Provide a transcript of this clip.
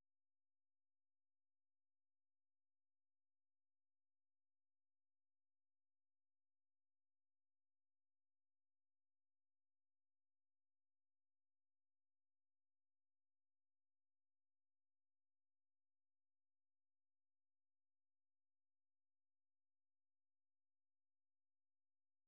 (no speech)